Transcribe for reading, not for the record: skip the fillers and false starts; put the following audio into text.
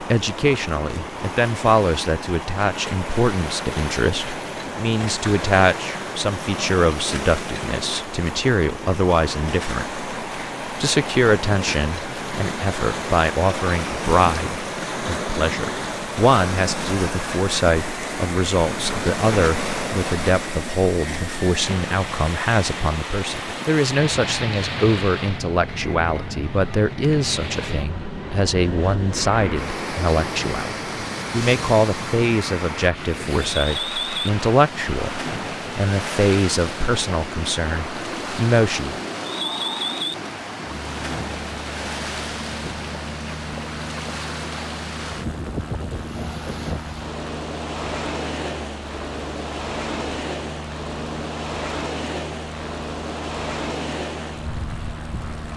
educationally. It then follows that to attach importance to interest means to attach some feature of seductiveness to material otherwise indifferent. To secure attention and effort by offering a bribe of pleasure. One has to do with the foresight of results, the other with the depth of hold the foreseen outcome has upon the person. There is no such thing as over-intellectuality, but there is such a thing as a one-sided intellectuality. We may call the phase of objective foresight intellectual, and the phase of personal concern emotional.